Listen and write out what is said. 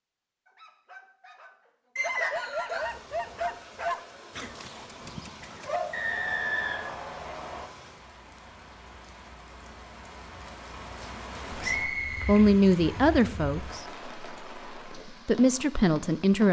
Only knew the other folks. But Mr. Pendleton interrupted.